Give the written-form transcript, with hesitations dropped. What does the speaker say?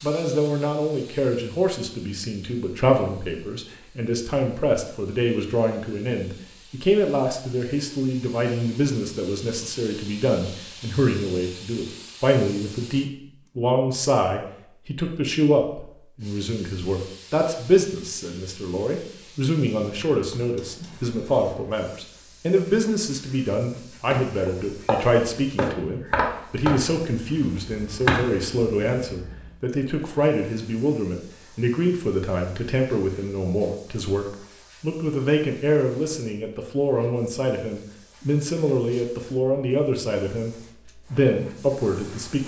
But as there were not only carriage and horses to be seen to, but travelling papers, and as time pressed, for the day was drawing to an end, it came at last to their hastily dividing the business that was necessary to be done, and hurrying away to do it. Finally, with a deep, long sigh, he took the shoe up, and resumed his work. "That's business," said Mr. Lorry, resuming on the shortest notice his methodical manners. "And if business is to be done, I had better do it." He tried speaking to him, but he was so confused, and so very slow to answer, that they took fright at his bewilderment, and agreed for the time to tamper with him no more at his work, looked with a vacant air of listening at the floor on one side of him, then similarly at the floor on the other side of him, then upward at the speaker.